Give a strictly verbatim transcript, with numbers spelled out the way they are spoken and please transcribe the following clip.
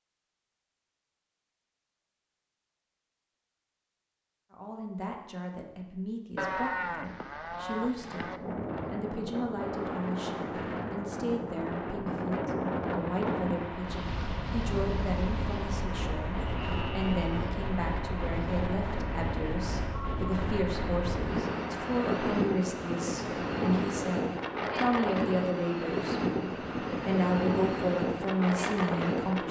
Are all in that jar that Epimetheus brought with him. She loosed it, and the pigeon alighted on the sheep, and stayed there, pink feet and white feathered pigeon. He drove then from the seashore, and then he came back to where he had left Abderus with the fierce horses. He was full upon Eurystheus, and he said, "Tell me of the other labours, and I will go forth from Mycenae and accomplish